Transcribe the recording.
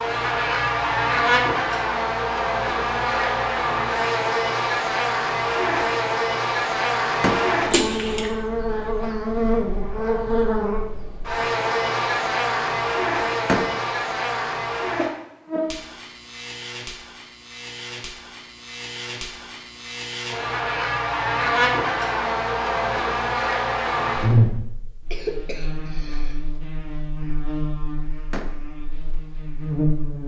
(no speech)